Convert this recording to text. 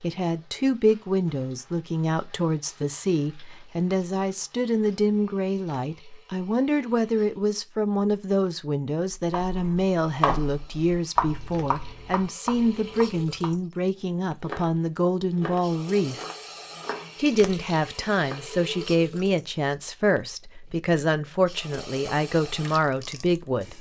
It had 2 big windows looking out towards the sea, and as I stood in the dim gray light, I wondered whether it was from one of those windows that Adam Mayle had looked years before and seen the brigantine breaking up upon the Golden Ball Reef. He didn't have time, so she gave me a chance first, because unfortunately I go tomorrow to Bigwood.